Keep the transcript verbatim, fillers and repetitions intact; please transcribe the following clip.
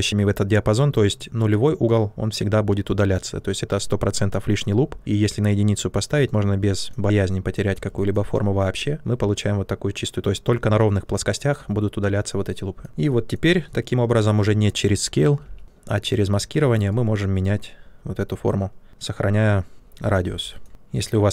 в этот диапазон, то есть нулевой угол, он всегда будет удаляться. То есть это сто процентов лишний луп. И если на единицу поставить, можно без боязни потерять какую-либо форму вообще. Мы получаем вот такую чистую. То есть только на ровных плоскостях будут удаляться вот эти лупы. И вот теперь таким образом уже не через scale, а через маскирование мы можем менять вот эту форму, сохраняя радиус. Если у вас